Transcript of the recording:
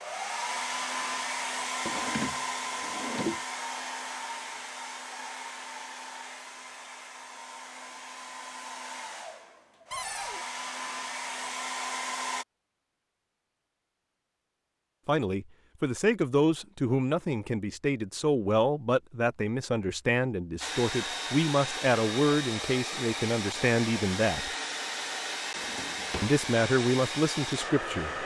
Finally, for the sake of those to whom nothing can be stated so well but that they misunderstand and distort it, we must add a word in case they can understand even that. In this matter we must listen to Scripture,